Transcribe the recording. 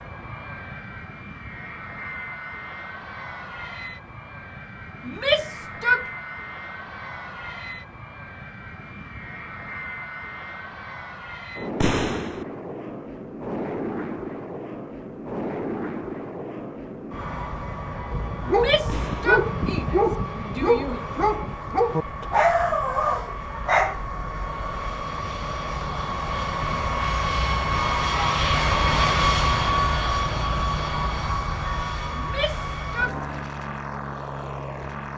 (no speech)